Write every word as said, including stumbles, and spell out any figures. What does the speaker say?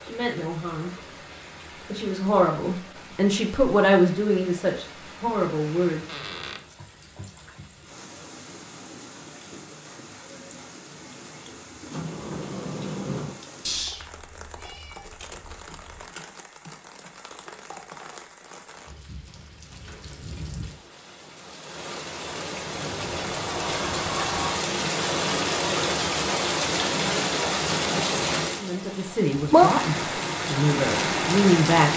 She meant no harm, but she was horrible, and she put what I was doing into such horrible words. That the city was rotten. She leaned back. Leaning back.